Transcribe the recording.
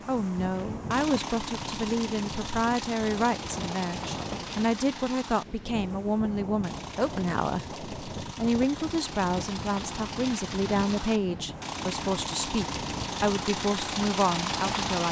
Oh no, I was brought up to believe in proprietary rights in marriage, and I did what I thought became a womanly woman. Schopenhauer," and he wrinkled his brows and glanced half whimsically down the page. "I was forced to speak. I would be forced to move on, out of her life.